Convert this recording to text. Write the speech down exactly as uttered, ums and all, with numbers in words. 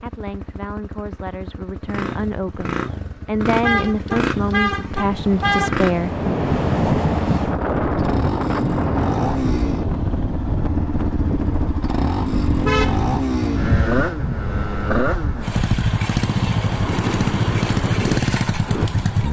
At length Valancourt's letters were returned unopened, and then, in the first moments of passionate despair,